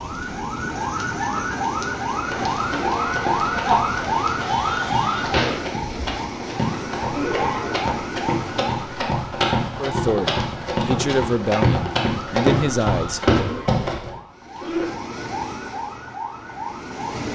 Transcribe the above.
Authority, hatred of rebellion, and in his eyes,